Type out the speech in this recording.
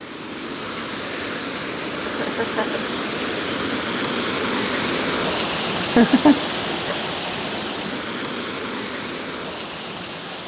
(no speech)